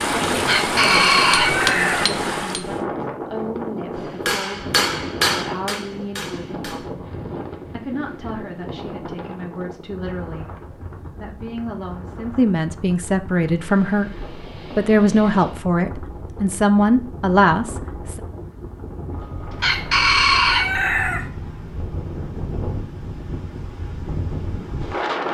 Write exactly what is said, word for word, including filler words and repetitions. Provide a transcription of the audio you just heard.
own lips told that our union was impossible. I could not tell her that she had taken my words too literally, that being alone simply meant being separated from her. But there was no help for it, and someone, alas,